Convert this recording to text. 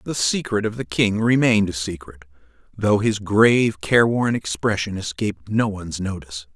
The secret of the king remained a secret, though his grave, careworn expression escaped no one's notice.